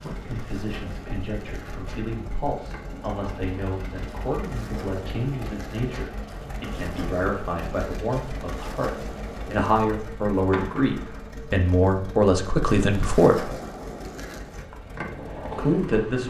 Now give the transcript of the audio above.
and physicians conjecture from feeling the pulse unless they know that according as the blood changes its nature, it can be rarefied by the warmth of the heart in a higher or lower degree, and more or less quickly than before. Conclude that this